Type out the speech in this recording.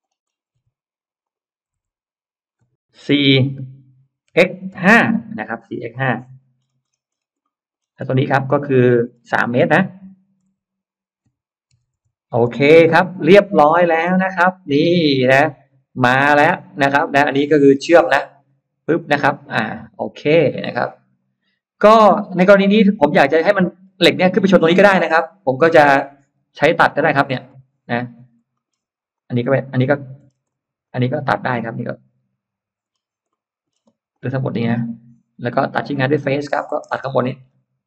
4x5 นะครับ 4x5 แล้วตัวนี้ครับก็คือ3 เมตรนะโอเคครับเรียบร้อยแล้วนะครับนี่นะมาแล้วนะครับนะอันนี้ก็คือเชื่อมนะปึ๊บนะครับโอเคนะครับก็ในกรณีนี้ผมอยากจะให้มันเหล็กเนี่ยขึ้นไปชนตรงนี้ก็ได้นะครับผมก็จะใช้ตัดก็ได้ครับเนี่ยนะอันนี้ก็ตัดได้ครับนี่ก็หรือทั้งหมดนี้นะแล้วก็ตัดชิ้นงานด้วยเฟสครับก็ตัดข้างบนนี้